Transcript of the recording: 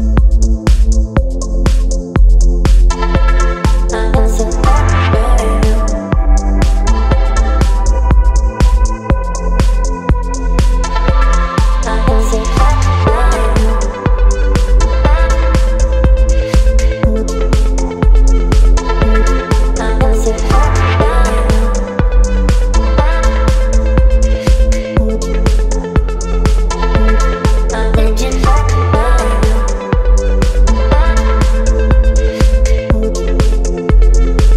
(no speech)